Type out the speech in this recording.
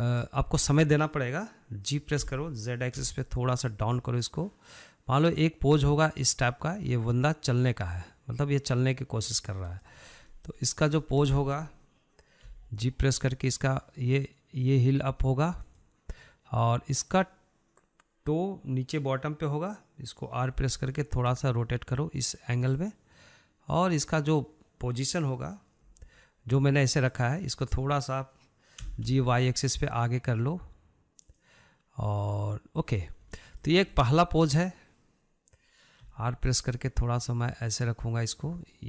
आपको समय देना पड़ेगा। जी प्रेस करो, Z एक्सिस पे थोड़ा सा डाउन करो इसको। मान लो एक पोज होगा इस टाइप का, ये बंदा चलने का है, मतलब ये चलने की कोशिश कर रहा है, तो इसका जो पोज होगा जी प्रेस करके इसका ये हिल अप होगा और इसका टो नीचे बॉटम पे होगा। इसको R प्रेस करके थोड़ा सा रोटेट करो इस एंगल में, और इसका जो पोजीशन होगा जो मैंने ऐसे रखा है इसको थोड़ा सा GY एक्सिस पे आगे कर लो। और ओके, तो ये एक पहला पोज है। R प्रेस करके थोड़ा सा मैं ऐसे रखूँगा इसको।